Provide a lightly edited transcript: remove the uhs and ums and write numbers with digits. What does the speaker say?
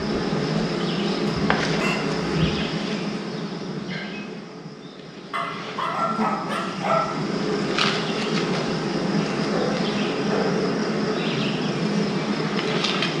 (no speech)